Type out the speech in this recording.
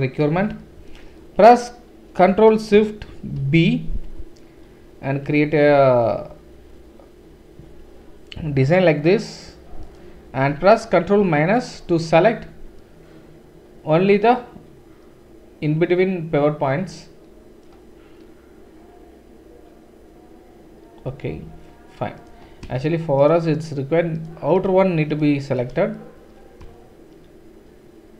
requirement. Press Ctrl+Shift+B and create a design like this, and press Ctrl- to select only the in between pivot points. Okay, fine. Actually for us it's required outer one need to be selected.